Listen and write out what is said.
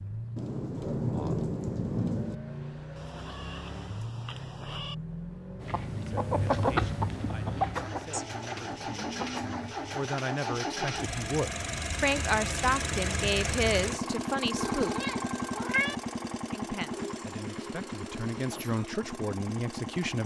Or that I never expected you would. Frank R. Stockton gave his to Funny Spook. I didn't expect you to turn against your own churchwarden in the execution of